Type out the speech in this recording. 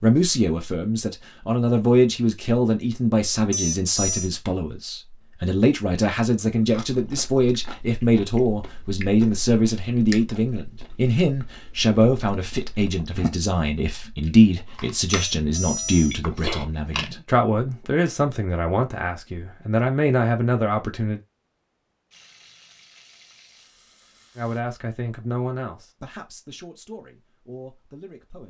Ramusio affirms that on another voyage he was killed and eaten by savages in sight of his followers. And a late writer hazards the conjecture that this voyage, if made at all, was made in the service of Henry VIII of England. In him, Chabot found a fit agent of his design, if, indeed, its suggestion is not due to the Breton navigant. Trotwood, there is something that I want to ask you, and that I may not have another opportunity. I would ask, I think, of no one else. Perhaps the short story, or the lyric poem.